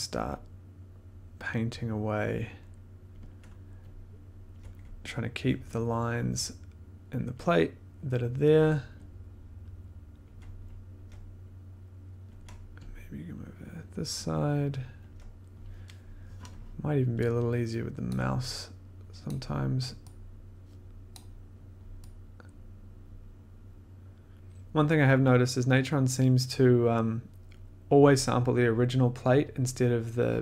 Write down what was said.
start painting away, trying to keep the lines in the plate that are there. Maybe you can move it this side. Might even be a little easier with the mouse sometimes. One thing I have noticed is Natron seems to always sample the original plate instead of the